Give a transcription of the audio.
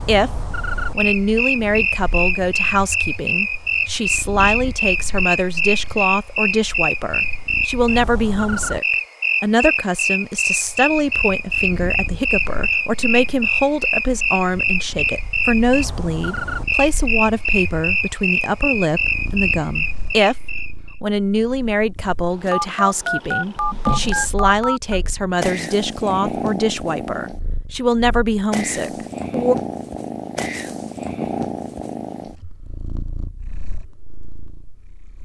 If, when a newly married couple go to housekeeping, she slyly takes her mother's dishcloth or dish wiper, she will never be homesick. Another custom is to steadily point a finger at the hiccuper or to make him hold up his arm and shake it. For nosebleed, place a wad of paper between the upper lip and the gum. If, when a newly married couple go to housekeeping, she slyly takes her mother's dishcloth or dish wiper, she will never be homesick.